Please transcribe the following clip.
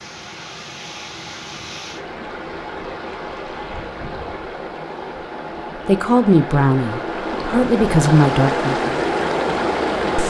They called me Brownie, partly because of my dark hair.